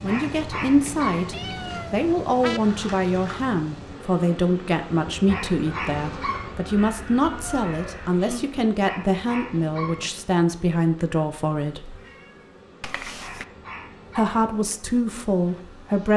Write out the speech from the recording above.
When you get inside, they will all want to buy your ham, for they don't get much meat to eat there. But you must not sell it unless you can get the hand mill which stands behind the door for it. Her heart was too full. Her breath